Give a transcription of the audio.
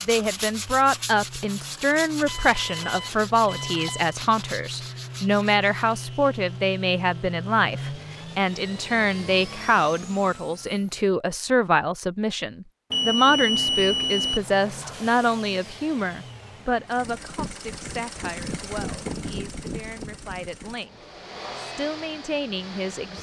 They had been brought up in stern repression of frivolities as haunters, no matter how sportive they may have been in life, and in turn they cowed mortals into a servile submission. The modern spook is possessed not only of humor, but of a caustic satire as well. De Baron replied at length, still maintaining his